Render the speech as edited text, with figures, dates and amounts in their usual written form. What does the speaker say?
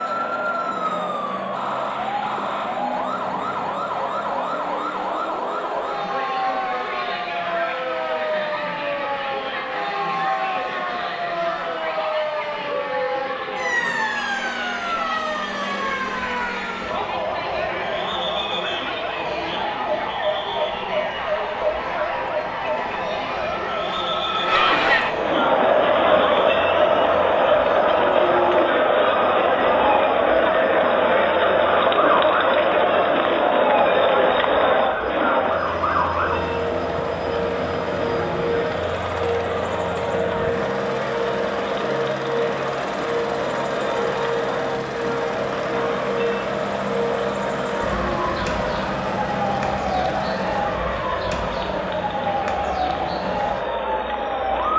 (no speech)